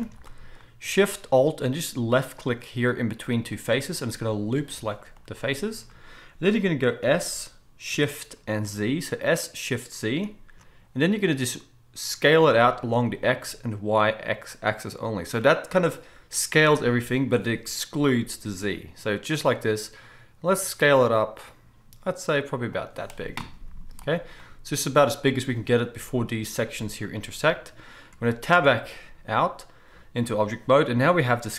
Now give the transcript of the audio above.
Shift Alt and just left click here in between two faces, and it's going to loop select the faces. And then you're going to go S, Shift and Z, so S, Shift, Z, and then you're going to just scale it out along the X and Y axis only. So that kind of scales everything, but it excludes the Z. So just like this, let's scale it up, I'd say probably about that big. Okay, so it's about as big as we can get it before these sections here intersect. I'm going to tab back out into object mode, and now we have this